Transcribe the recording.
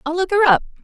I'll look her up.